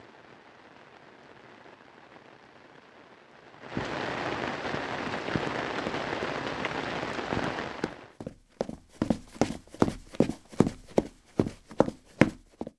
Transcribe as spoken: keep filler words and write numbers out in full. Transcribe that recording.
(no speech)